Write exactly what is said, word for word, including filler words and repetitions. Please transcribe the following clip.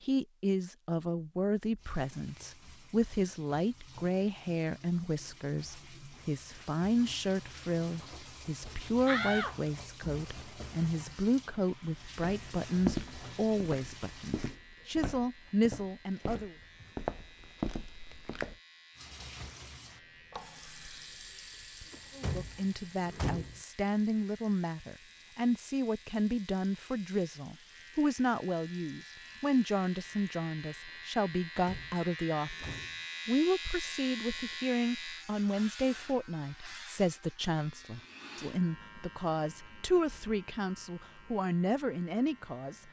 he is of a worthy presence, with his light grey hair and whiskers, his fine shirt-frill, his pure white waistcoat, and his blue coat with bright buttons, always buttoned, chisel, missel, and other. Look into that outstanding little matter, and see what can be done for Drizzle, who is not well used, when Jarndyce and Jarndyce shall be got out of the office. We will proceed with the hearing on Wednesday fortnight, says the Chancellor. In the cause, two or three counsel who are never in any cause,